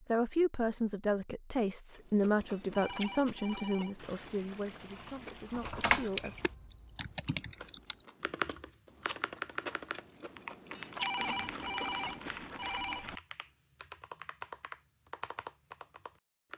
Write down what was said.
There are few persons of delicate tastes in the matter of devout consumption to whom this austerely wasted comfort does not appeal as